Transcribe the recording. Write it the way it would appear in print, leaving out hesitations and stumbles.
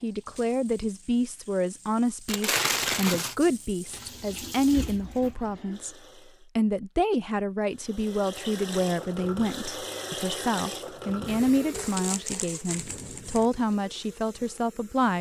He declared that his beasts were as honest beasts and as good beasts as any in the whole province, and that they had a right to be well treated wherever they went. Herself, in the animated smile she gave him, told how much she felt herself obliged